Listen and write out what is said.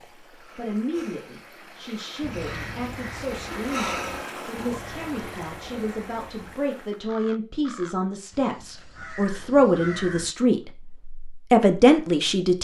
But immediately she shivered and acted so strangely that Miss Terry thought she was about to break the toy in pieces on the steps or throw it into the street. Evidently she detected